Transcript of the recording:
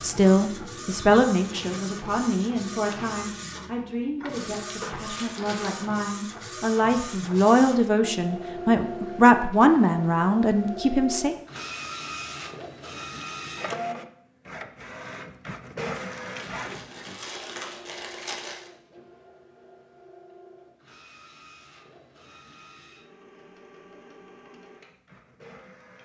Still, the spell of nature was upon me, and for a time I dreamed that a depth of passionate love like mine, a life of loyal devotion, might wrap one man round and keep him safe.